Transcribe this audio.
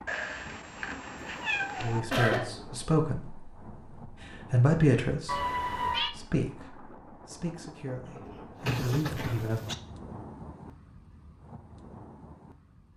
Holy spirits, spoken. And by Beatrice, speak. Speak securely. I believe even